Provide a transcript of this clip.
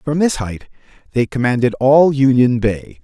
From this height, they commanded all Union Bay,